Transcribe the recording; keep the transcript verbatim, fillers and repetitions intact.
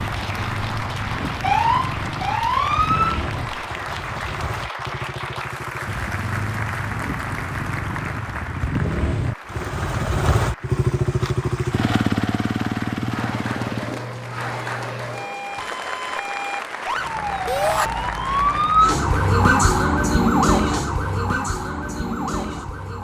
(no speech)